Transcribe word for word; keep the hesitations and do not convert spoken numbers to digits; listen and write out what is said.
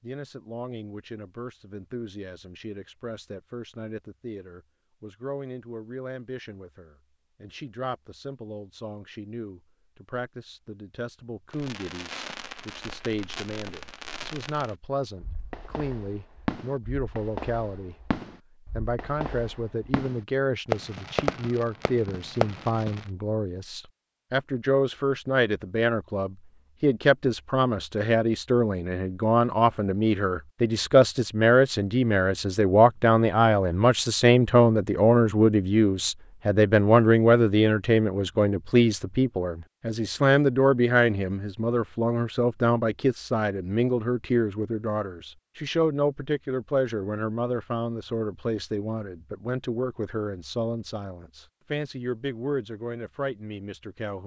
The innocent longing which in a burst of enthusiasm she had expressed that first night at the theatre was growing into a real ambition with her, and she dropped the simple old songs she knew to practise the detestable coon ditties which the stage demanded. This was not a pleasant, cleanly, nor beautiful locality, and by contrast with it even the garishness of the cheap New York theaters seemed fine and glorious. After Joe's first night at the Banner Club, he had kept his promise to Hattie Sterling and had gone often to meet her. They discussed its merits and demerits as they walked down the aisle in much the same tone that the owners would have used had they been wondering whether the entertainment was going to please the people. As he slammed the door behind him, his mother flung herself down by Kit's side and mingled her tears with her daughter's. She showed no particular pleasure when her mother found the sort of place they wanted, but went to work with her in sullen silence. "Fancy your big words are going to frighten me, Mister Calhoun,"